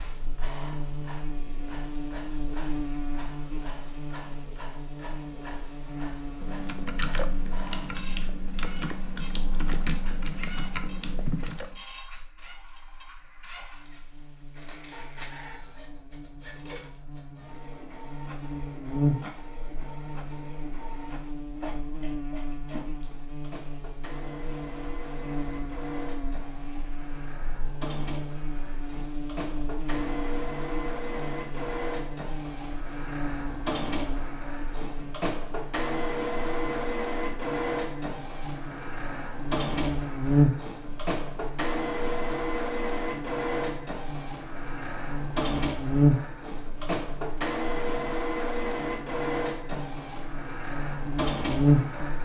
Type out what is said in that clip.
(no speech)